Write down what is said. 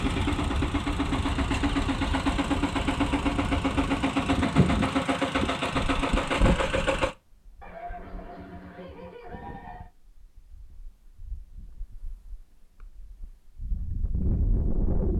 (no speech)